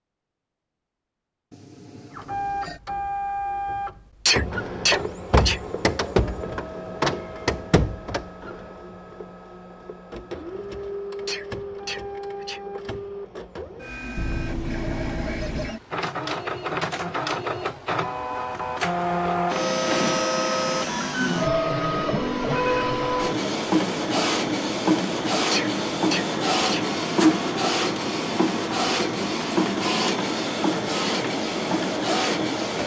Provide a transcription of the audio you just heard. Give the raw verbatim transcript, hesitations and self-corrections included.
(no speech)